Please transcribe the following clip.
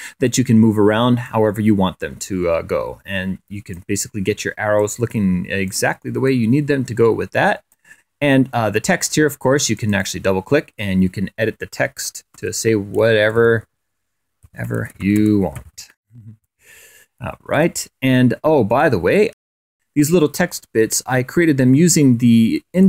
that you can move around however you want them to go. And you can basically get your arrows looking exactly the way you need them to go with that. And the text here, of course, you can actually double click and you can edit the text to say whatever you want. All right. And oh, by the way, these little text bits, I created them using the